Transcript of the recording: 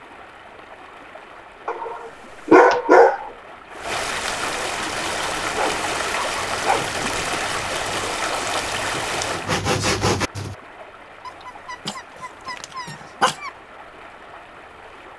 (no speech)